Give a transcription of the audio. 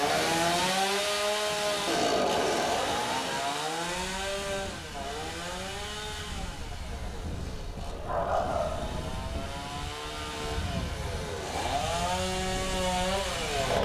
(no speech)